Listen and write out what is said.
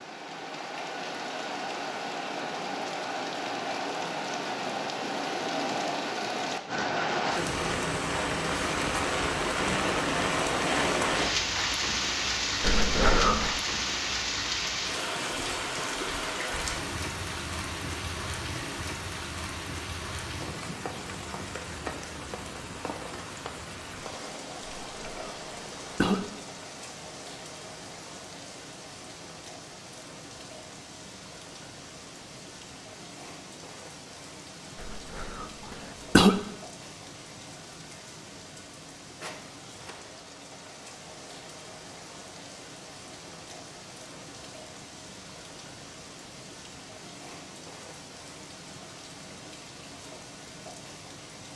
(no speech)